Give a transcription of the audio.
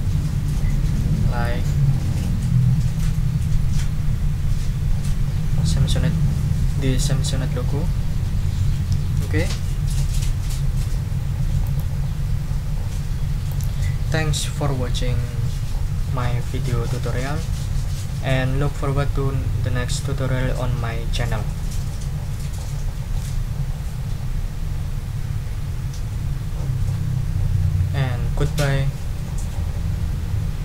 Like di sunod logo. Okay, thanks for watching my video tutorial, and look forward to the next tutorial on my channel. And goodbye.